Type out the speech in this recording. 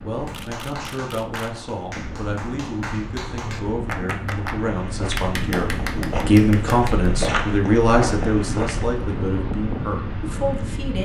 Well, I'm not sure about what I saw, but I believe it would be a good thing to go over there and look around since I'm here. It gave them confidence, for they realized that there was less likelihood of being hurt. Before the feeding,